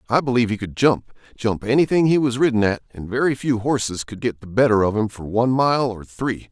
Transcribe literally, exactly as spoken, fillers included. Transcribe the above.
I believe he could jump, jump anything he was ridden at, and very few horses could get the better of him for one mile or three.